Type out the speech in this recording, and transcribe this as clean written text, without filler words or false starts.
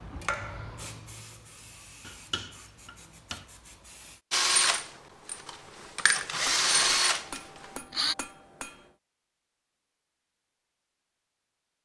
(no speech)